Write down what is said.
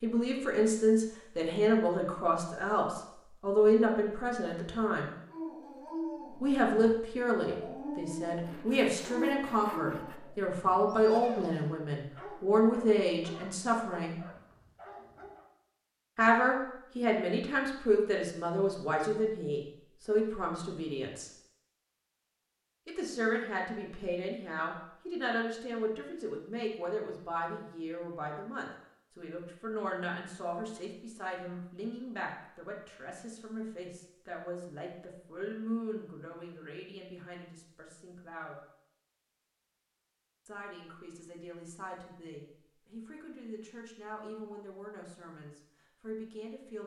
He believed, for instance, that Hannibal had crossed the Alps, although he had not been present at the time. "We have lived purely," they said. "We have striven and conquered." They were followed by old men and women, worn with age and suffering. However, he had many times proved that his mother was wiser than he, so he promised obedience. If the servant had to be paid anyhow, he did not understand what difference it would make whether it was by the year or by the month. So he looked for Norna and saw her safe beside him, flinging back the wet tresses from her face that was like the full moon glowing radiant behind a dispersing cloud. Anxiety increased as they daily sighed to thee. He frequented the church now even when there were no sermons, for he began to feel